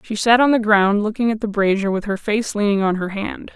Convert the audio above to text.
She sat on the ground looking at the brazier with her face leaning on her hand.